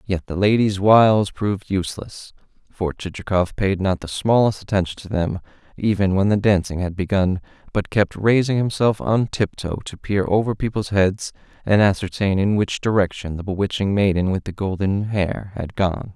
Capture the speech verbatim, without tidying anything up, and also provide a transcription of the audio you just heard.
Yet the lady's wiles proved useless, for Chichikov paid not the smallest attention to them, even when the dancing had begun, but kept raising himself on tiptoe to peer over people's heads and ascertain in which direction the bewitching maiden with the golden hair had gone.